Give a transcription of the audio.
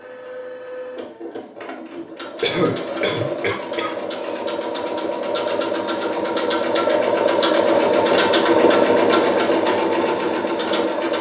(no speech)